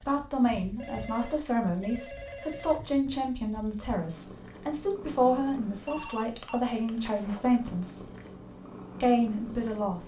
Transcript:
That Domain, as master of ceremonies, had stopped Jane Champion on the terrace and stood before her in the soft light of the hanging Chinese lanterns. Gain and bitter loss.